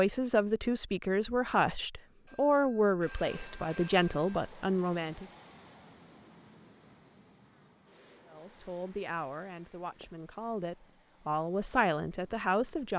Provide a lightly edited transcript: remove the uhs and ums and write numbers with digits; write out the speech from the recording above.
voices of the two speakers were hushed, or were replaced by the gentle but unromantic bells told the hour and the watchman called it. All was silent at the house of John